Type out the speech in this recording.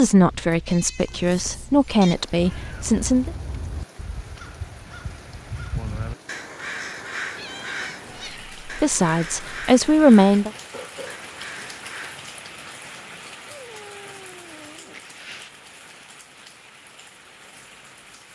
is not very conspicuous, nor can it be, since in besides, as we remain